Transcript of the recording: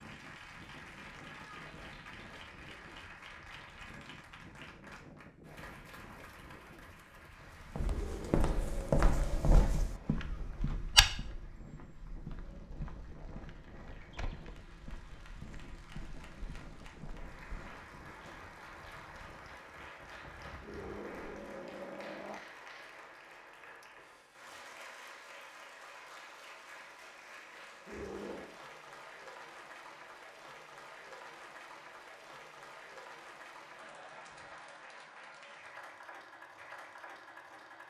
(no speech)